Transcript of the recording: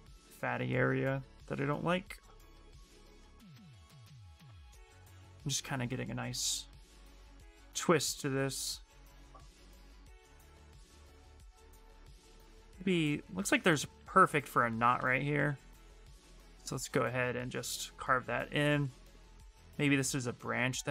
fatty area that I don't like. I'm just kind of getting a nice twist to this. Maybe, looks like there's perfect for a knot right here. So let's go ahead and just carve that in. Maybe this is a branch that